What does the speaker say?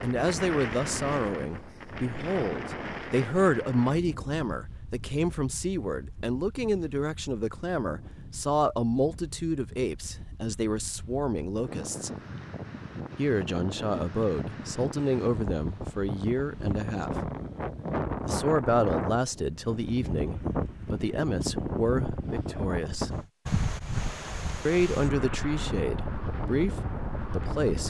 And as they were thus sorrowing, behold, they heard a mighty clamor that came from seaward, and looking in the direction of the clamor, saw a multitude of apes as they were swarming locusts. Here Janshah abode, sultaning over them for 1.5 years. The sore battle lasted till the evening, but the Emmets were victorious. Strayed under the tree shade, brief, the place